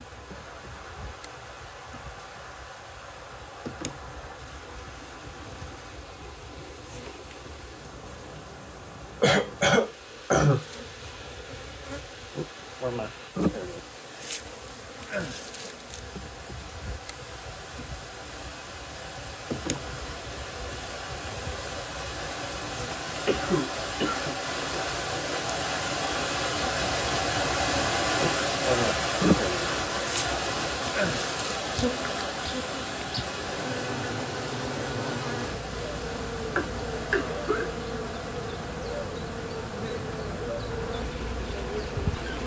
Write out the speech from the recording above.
Where am I? There it is.